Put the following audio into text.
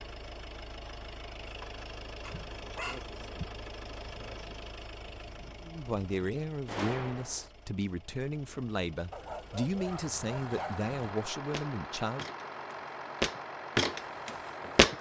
By their air of weariness to be returning from labour, do you mean to say that they are washerwomen in charge?